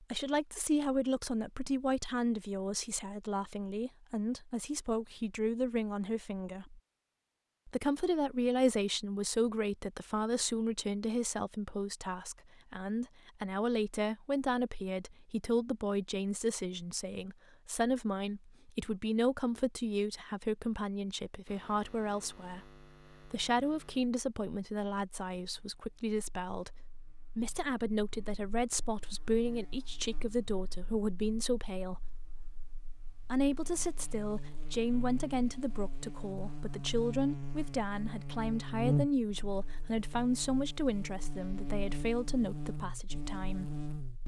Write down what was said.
"I should like to see how it looks on that pretty white hand of yours," he said laughingly, and, as he spoke, he drew the ring on her finger. The comfort of that realization was so great that the father soon returned to his self-imposed task, and, an hour later, when Dan appeared, he told the boy Jane's decision, saying, "Son of mine, it would be no comfort to you to have her companionship if her heart were elsewhere." The shadow of keen disappointment in the lad's eyes was quickly dispelled. Mr. Abbott noted that a red spot was burning in each cheek of the daughter who had been so pale. Unable to sit still, Jane went again to the brook to call, but the children, with Dan, had climbed higher than usual and had found so much to interest them that they had failed to note the passage of time.